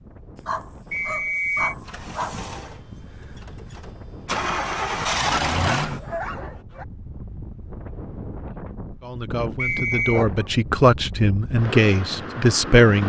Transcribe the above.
Raskolnikov went to the door, but she clutched him and gazed despairingly.